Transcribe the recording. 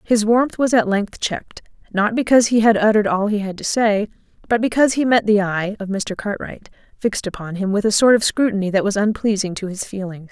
His warmth was at length checked, not because he had uttered all he had to say, but because he met the eye of Mr. Cartwright, fixed upon him with a sort of scrutiny that was unpleasing to his feelings.